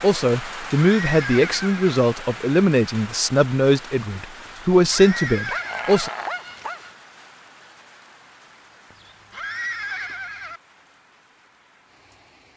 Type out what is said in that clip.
Also, the move had the excellent result of eliminating the snub-nosed Edward, who was sent to bed. Also,